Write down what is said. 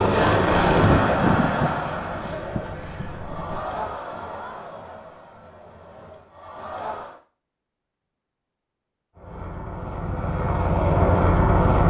(no speech)